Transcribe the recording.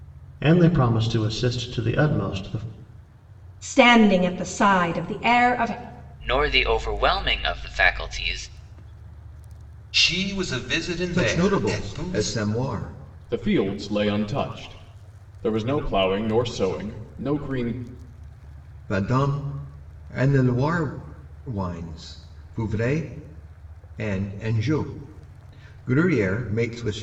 And they promised to assist to the utmost standing at the side of the heir of nor the overwhelming of the faculties. She was a visitant there. Such notables as Samoir. The fields lay untouched. There was no plowing nor sowing, no green Vendôme, and the Loire wines, Vouvray and Anjou. Gruyere mates with